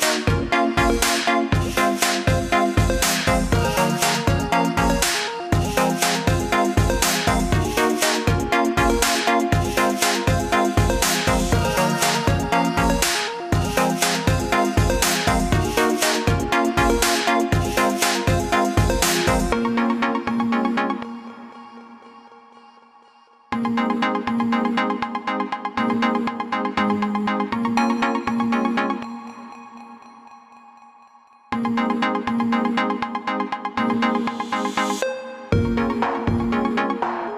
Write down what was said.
(no speech)